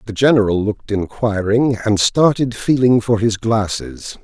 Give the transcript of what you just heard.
The general looked inquiring and started feeling for his glasses.